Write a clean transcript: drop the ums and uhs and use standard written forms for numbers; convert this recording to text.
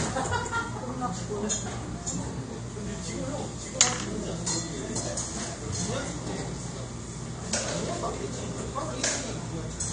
(no speech)